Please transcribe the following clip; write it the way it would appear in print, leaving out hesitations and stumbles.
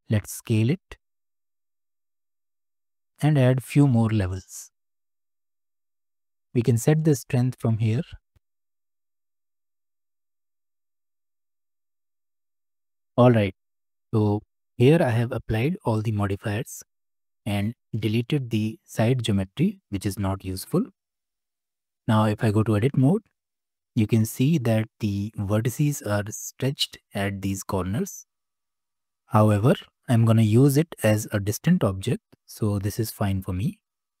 Let's scale it and add few more levels. We can set the strength from here. Alright, so here I have applied all the modifiers and deleted the side geometry, which is not useful. Now if I go to edit mode, you can see that the vertices are stretched at these corners. However, I'm going to use it as a distant object, so this is fine for me.